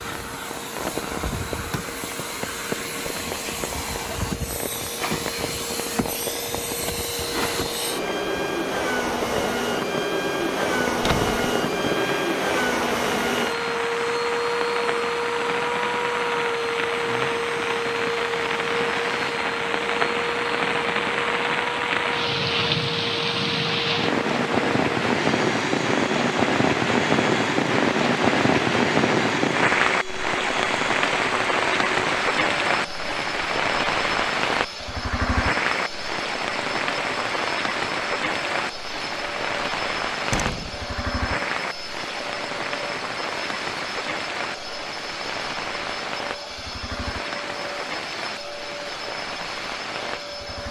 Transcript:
(no speech)